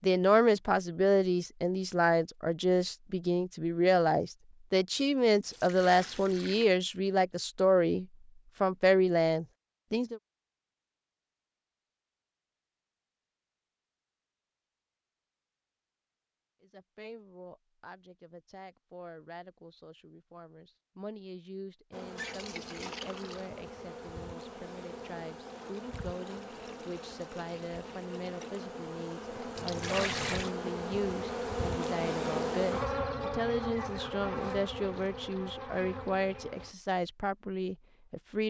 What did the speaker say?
The enormous possibilities in these lines are just beginning to be realized. The achievements of the last 20 years read like a story from fairyland. Things that is a favorable object of attack for radical social reformers. Money is used in some degree everywhere except in the most primitive tribes. Food and clothing, which supply the fundamental physical needs, are the most commonly used and desired of all goods. Intelligence and strong industrial virtues are required to exercise properly a freedom